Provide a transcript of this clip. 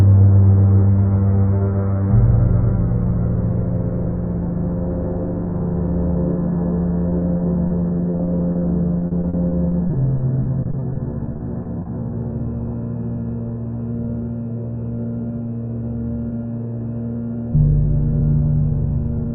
(no speech)